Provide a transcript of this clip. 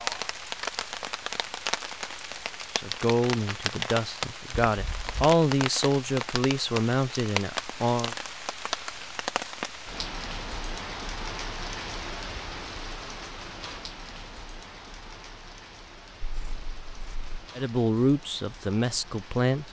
of gold into the dust and forgot it. All these soldier police were mounted and armed. Edible roots of the mescal plant.